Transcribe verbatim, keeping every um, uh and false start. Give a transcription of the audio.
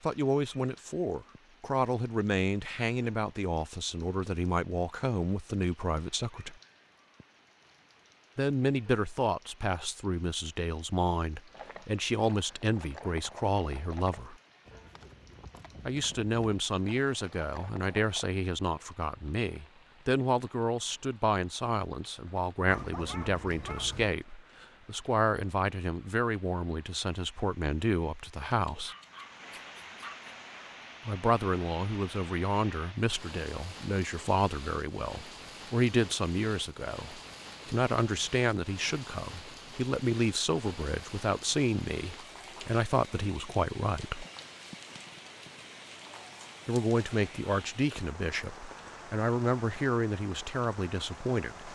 Thought you always wanted four. Cradle had remained hanging about the office in order that he might walk home with the new private secretary. Then many bitter thoughts passed through Missus Dale's mind, and she almost envied Grace Crawley, her lover. I used to know him some years ago, and I dare say he has not forgotten me. Then, while the girls stood by in silence, and while Grantley was endeavoring to escape, the squire invited him very warmly to send his portmanteau up to the house. My brother-in-law, who lives over yonder, Mister Dale, knows your father very well, or he did some years ago. You cannot understand that he should come. He let me leave Silverbridge without seeing me, and I thought that he was quite right. They were going to make the Archdeacon a bishop, and I remember hearing that he was terribly disappointed,